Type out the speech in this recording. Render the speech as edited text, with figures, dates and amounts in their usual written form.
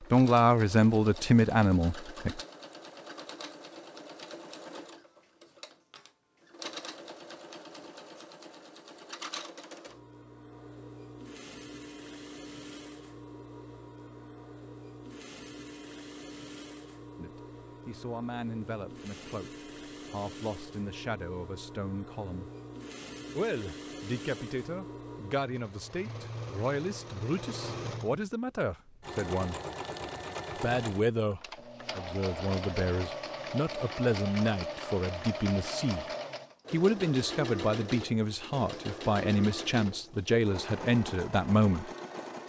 Danglars resembled a timid animal. He saw a man enveloped in a cloak, half lost in the shadow of a stone column. "Well, Decapitator, guardian of the state, royalist, Brutus, what is the matter?" said one. "Bad weather," observed one of the bearers. "Not a pleasant night for a dip in the sea." He would have been discovered by the beating of his heart if by any mischance the jailers had entered at that moment.